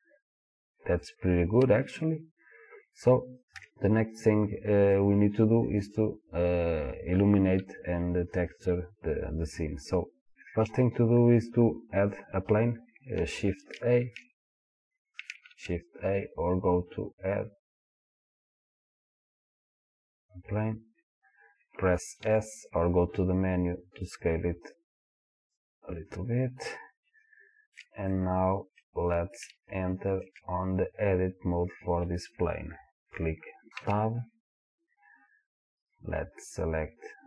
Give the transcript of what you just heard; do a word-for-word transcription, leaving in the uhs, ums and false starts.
That's pretty good actually. So the next thing uh, we need to do is to uh, illuminate and texture the, the scene. So first thing to do is to add a plane, uh, shift A, shift A, or go to add a plane, press S, or go to the menu to scale it a little bit. And now let's enter on the edit mode for this plane. Click Tab, let's select